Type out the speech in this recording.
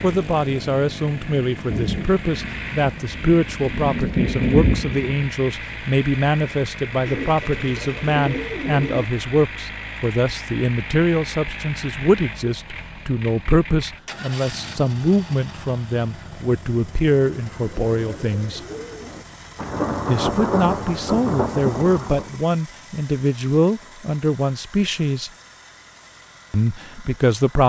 For the bodies are assumed merely for this purpose, that the spiritual properties and works of the angels may be manifested by the properties of man and of his works. For thus the immaterial substances would exist to no purpose unless some movement from them were to appear in corporeal things. This would not be so if there were but one individual under one species, because the